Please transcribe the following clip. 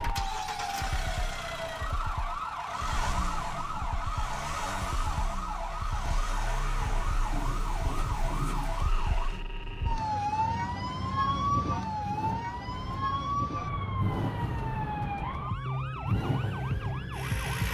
(no speech)